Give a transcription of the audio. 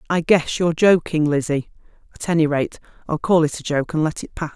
I guess you're joking, Lizzie. At any rate, I'll call it a joke and let it pass.